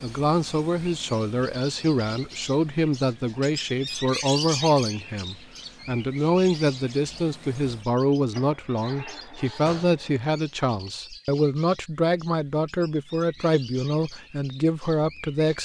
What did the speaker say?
A glance over his shoulder as he ran showed him that the gray shapes were overhauling him, and knowing that the distance to his burrow was not long, he felt that he had a chance. I will not drag my daughter before a tribunal and give her up to the